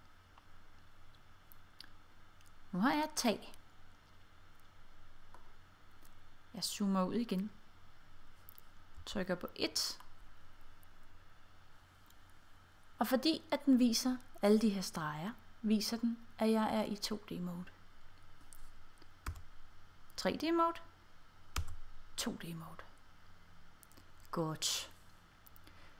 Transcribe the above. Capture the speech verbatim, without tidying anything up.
Nu har jeg et tag. Jeg zoomer ud igen. Trykker på et. Og fordi at den viser alle de her streger, viser den, at jeg er i to D mode. tre D mode. to D mode. Godt.